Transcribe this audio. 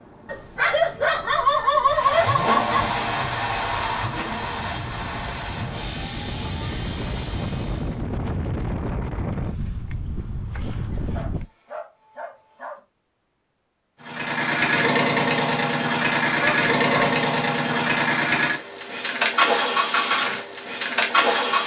(no speech)